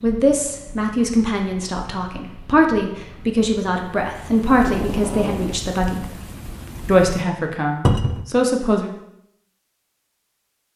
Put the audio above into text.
With this, Matthew's companion stopped talking, partly because she was out of breath, and partly because they had reached the buggy. Du hast die Heifer come. So suppose